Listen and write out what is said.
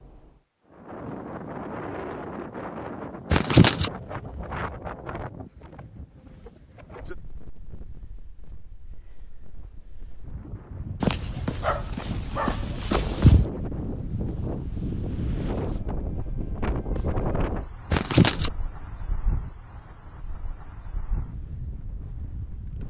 It's a,